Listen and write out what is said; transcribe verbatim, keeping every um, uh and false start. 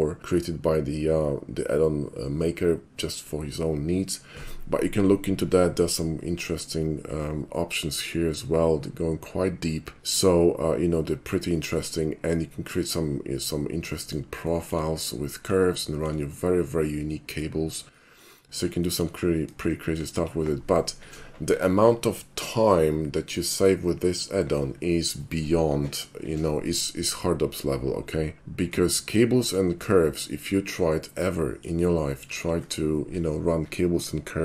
or created by the uh, the add-on uh, maker just for his own needs. But you can look into that. There's some interesting um, options here as well. They're going quite deep, so uh, you know, they're pretty interesting, and you can create some you know, some interesting profiles with curves and run your very very unique cables. So you can do some pretty pretty crazy stuff with it. But the amount of time that you save with this add-on is beyond, you know, is is HardOps level, okay? Because cables and curves, if you tried ever in your life, try to, you know, run cables and curves